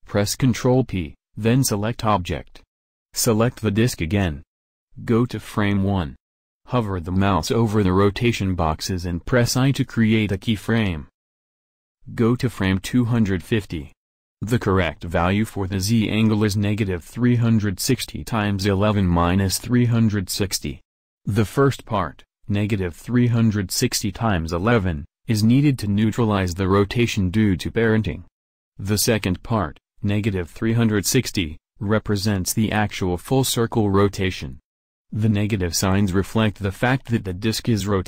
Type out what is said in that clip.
Press Ctrl P, then select Object. Select the disk again. Go to Frame 1. Hover the mouse over the rotation boxes and press I to create a keyframe. Go to frame 250. The correct value for the Z angle is -360 × 11 - 360. The first part, -360 × 11, is needed to neutralize the rotation due to parenting. The second part, -360, represents the actual full circle rotation. The negative signs reflect the fact that the disk is rotating.